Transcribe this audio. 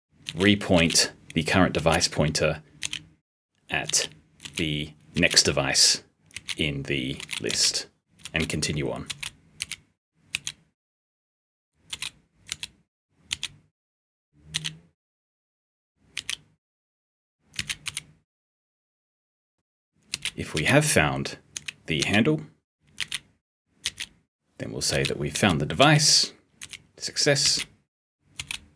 repoint the current device pointer at the next device in the list and continue on. If we have found the handle, then we'll say that we've found the device, success,